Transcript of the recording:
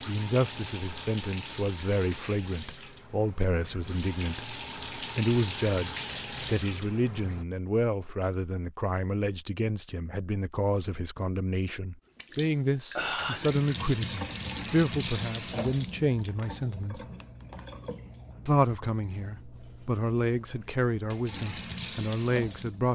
The injustice of his sentence was very flagrant. All Paris was indignant, and it was judged that his religion and wealth, rather than the crime alleged against him, had been the cause of his condemnation. Saying this, he suddenly quitted me, fearful perhaps of any change in my sentiments. I thought of coming here, but our legs had carried our wisdom, and our legs had brought